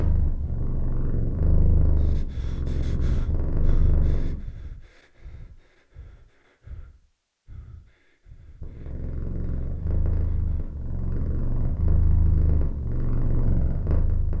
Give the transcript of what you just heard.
(no speech)